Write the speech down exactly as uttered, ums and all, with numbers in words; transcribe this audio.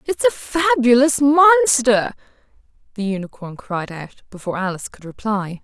"It's a fabulous monster!" the unicorn cried out before Alice could reply.